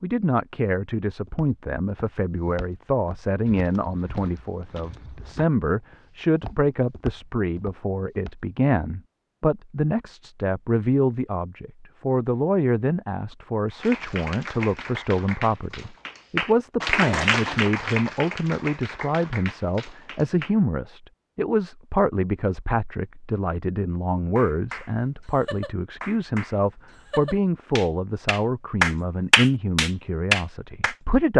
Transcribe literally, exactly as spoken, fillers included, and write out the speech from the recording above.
We did not care to disappoint them if a February thaw setting in on the twenty-fourth of December should break up the spree before it began. But the next step revealed the object, for the lawyer then asked for a search warrant to look for stolen property. It was the plan which made him ultimately describe himself as a humorist. It was partly because Patrick delighted in long words, and partly to excuse himself for being full of the sour cream of an inhuman curiosity. Put it